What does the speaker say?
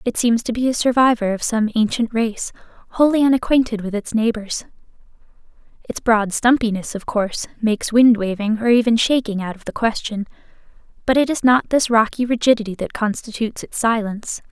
It seems to be a survivor of some ancient race, wholly unacquainted with its neighbors. Its broad stumpiness, of course, makes wind-waving or even shaking out of the question, but it is not this rocky rigidity that constitutes its silence.